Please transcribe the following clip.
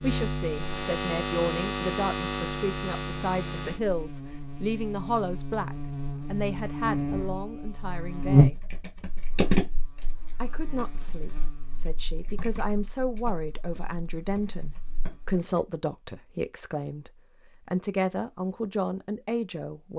"We shall see," said Ned, yawning, for the darkness was creeping up the sides of the hills, leaving the hollows black, and they had had a long and tiring day. "I could not sleep," said she, "because I am so worried over Andrew Denton." "Consult the doctor," he exclaimed, and together Uncle John and Ajo